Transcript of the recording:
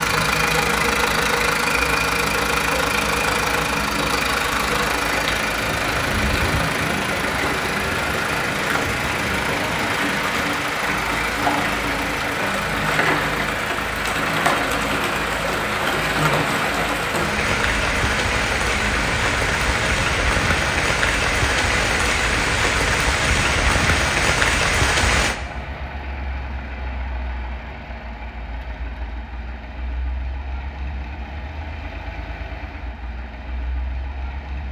(no speech)